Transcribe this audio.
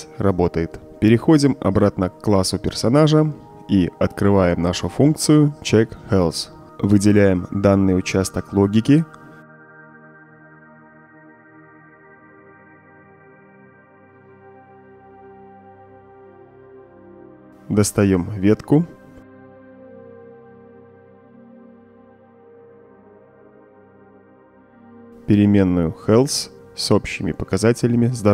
работает. Переходим обратно к классу персонажа и открываем нашу функцию Check Health. Выделяем данный участок логики. Достаем ветку. Переменную Health с общими показателями здоровья.